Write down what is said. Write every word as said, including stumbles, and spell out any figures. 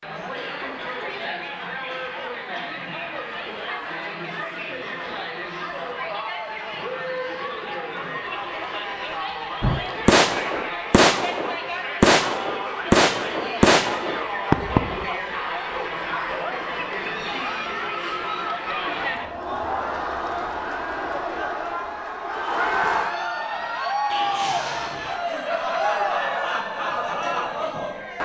(no speech)